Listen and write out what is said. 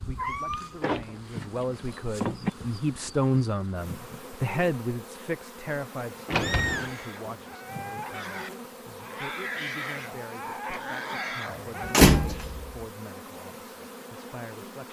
We collected the remains as well as we could and heaped stones on them. The head, with its fixed, terrified stare, seemed to watch us from the corner. For it we began burying the back of the camp for the Ford medical officer. Inspired reflection.